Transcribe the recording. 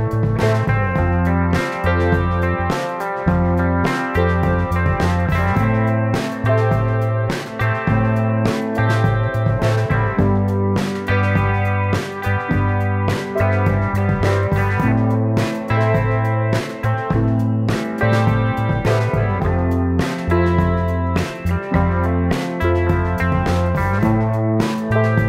(no speech)